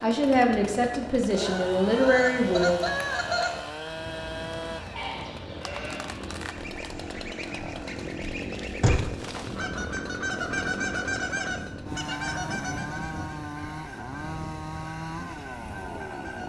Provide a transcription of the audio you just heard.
I should have an accepted position in the literary world.